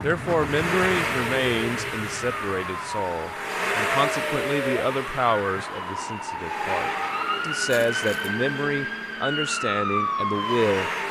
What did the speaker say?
Therefore memory remains in the separated soul, and consequently the other powers of the sensitive part. He says that the memory, understanding, and the will